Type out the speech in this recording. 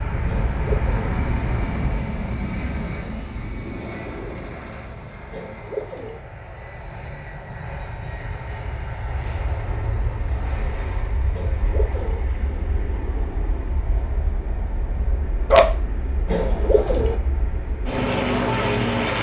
(no speech)